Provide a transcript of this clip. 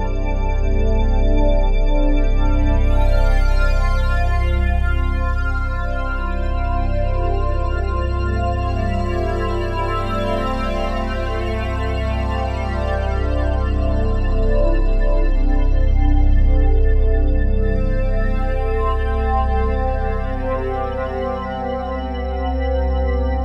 (no speech)